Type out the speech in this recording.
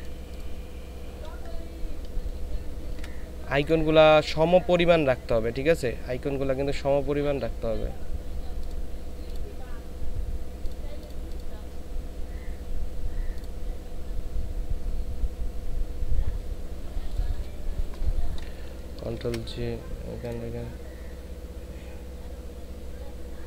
আইকনগুলা সমপরিমাণ রাখতে হবে, ঠিক আছে? আইকনগুলা কিন্তু সমপরিমাণ রাখতে হবে। কন্ট্রোল জি, এখানে